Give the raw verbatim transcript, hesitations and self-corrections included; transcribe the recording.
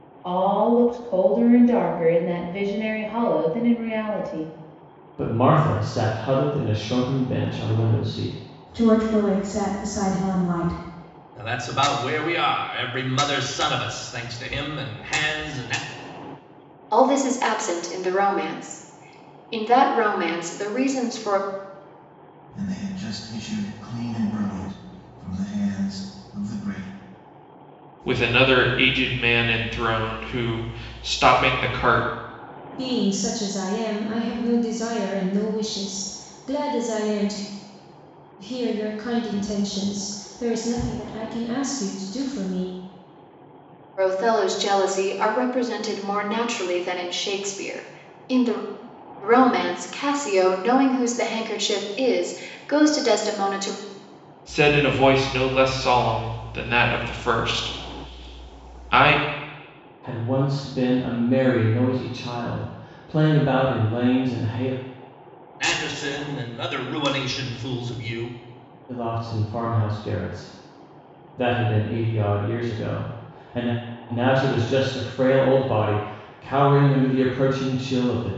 All looked colder and darker in that visionary hollow than in reality. But Martha sat huddled in a shrunken bench on the window seat. George Blake sat beside Helen White. And that's about where we are, every mother's son of us, thanks to him and Hans and that. All this is absent in the romance. In that romance, the reasons for... And they had just issued clean and brilliant from the hands of the great. With another aged man enthroned who, stopping the cart, being such as I am, I have no desire and no wishes. Glad as I am to hear your kind intentions, there is nothing that I can ask you to do for me. Othello's jealousy are represented more naturally than in Shakespeare. In the romance, Cassio, knowing whose the handkerchief is, goes to Desdemona to... said in a voice no less solemn than that of the first. I had once been a merry, noisy child, playing about in lanes and hay. Anderson and other ruination fools of you. The lofts and farmhouse garrets. That had been eighty-odd years ago, and now she was just a frail old body, cowering under the approaching chill of the